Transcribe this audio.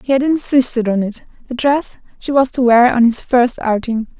He had insisted on it. The dress she was to wear on his first outing.